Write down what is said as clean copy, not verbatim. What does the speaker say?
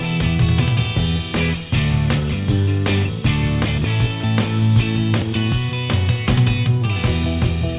(no speech)